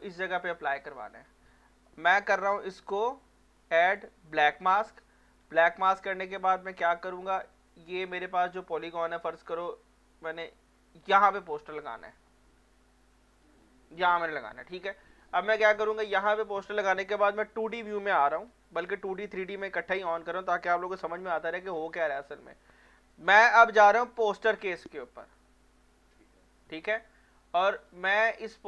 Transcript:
इस जगह पे अप्लाई करवाना है। मैं कर रहा हूँ इसको add black mask. Black mask करने के बाद मैं क्या करूँगा, ये मेरे पास जो पॉलीगॉन है, फ़र्ज़ करो मैंने यहाँ पे पोस्टर लगाना है, यहाँ मैंने लगाना है, ठीक है। अब मैं क्या करूँगा, यहाँ पे पोस्टर लगाने के बाद मैं 2D व्यू में आ रहा हूँ, बल्कि 2D 3D में इकट्ठा ही ऑन कर रहा हूँ ताकि आप लोगों को समझ में आता रहे कि हो क्या रहा है असल में। मैं अब जा रहा हूँ पोस्टर केस के ऊपर, ठीक है, और मैं इस